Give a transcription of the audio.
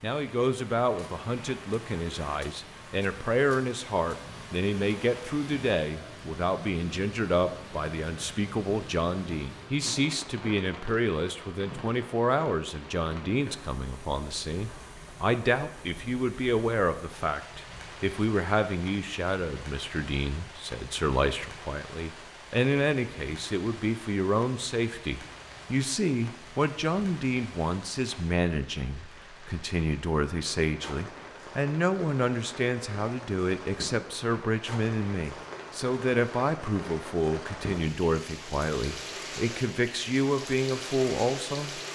Now he goes about with a hunted look in his eyes and a prayer in his heart that he may get through the day without being gingered up by the unspeakable John Dean. He ceased to be an imperialist within 24 hours of John Dean's coming upon the scene. I doubt if you would be aware of the fact if we were having you shadowed, Mr. Dean, said Sir Leicester quietly, and in any case it would be for your own safety. You see, what John Dean wants is managing, continued Dorothy sagely, and no one understands how to do it except Sir Bridgman and me. So that if I prove a fool, continued Dorothy quietly, it convicts you of being a fool also?